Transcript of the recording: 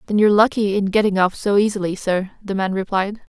Then you're lucky in getting off so easily, sir, the man replied.